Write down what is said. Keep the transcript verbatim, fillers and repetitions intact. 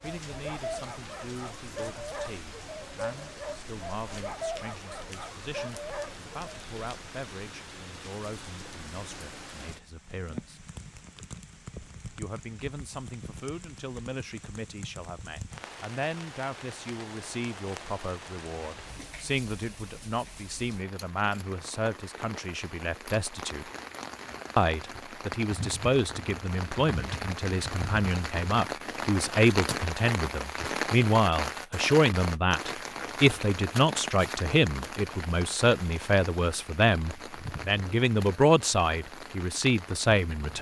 feeling the need of something to do with he ordered tea, and, still marvelling at the strangeness of his position, was about to pour out the beverage when the door opened and Nosgood made his appearance. You have been given something for food until the military committee shall have met, and then doubtless you will receive your proper reward, seeing that it would not be seemly that a man who has served his country should be left destitute. Besides, that he was disposed to give them employment until his companion came up, who was able to contend with them, meanwhile assuring them that, if they did not strike to him, it would most certainly fare the worse for them. Then giving them a broadside, he received the same in return.